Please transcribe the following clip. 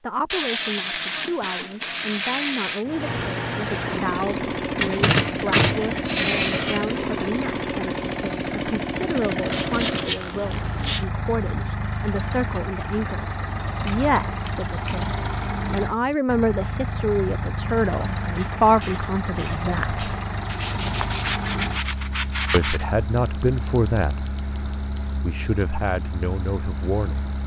The operation lasted 2 hours, and then not only the pig with its valves, blades, blackwood, and ground for the neck benefited a considerable quantity of rope and cordage, and the circle in the ankle. Yet, said the sailor, when I remember the history of the turtle, I am far from confident of that. If it had not been for that, we should have had no note of warning.